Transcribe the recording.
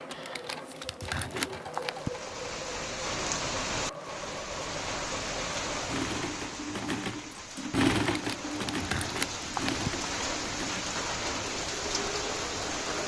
(no speech)